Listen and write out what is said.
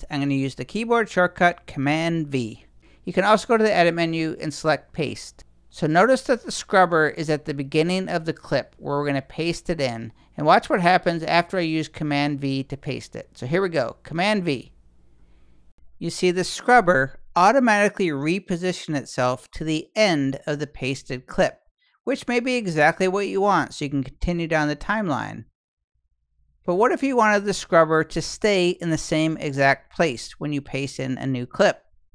I'm going to use the keyboard shortcut Command V. You can also go to the edit menu and select paste. So notice that the scrubber is at the beginning of the clip where we're going to paste it in. And watch what happens after I use Command V to paste it. So here we go, Command V. You see the scrubber automatically reposition itself to the end of the pasted clip, which may be exactly what you want so you can continue down the timeline. But what if you wanted the scrubber to stay in the same exact place when you paste in a new clip?